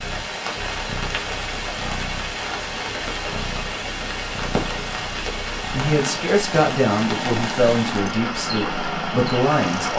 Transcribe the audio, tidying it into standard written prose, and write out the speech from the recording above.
He had scarce got down before he fell into a deep sleep, but the lions